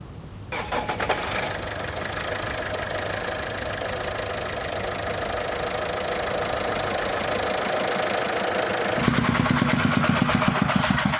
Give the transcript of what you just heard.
(no speech)